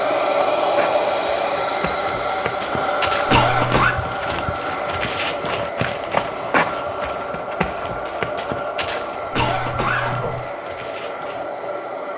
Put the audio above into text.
(no speech)